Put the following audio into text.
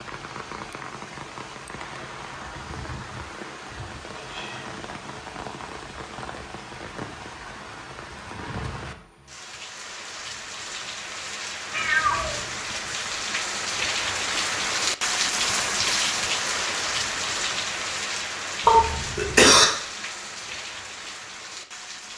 (no speech)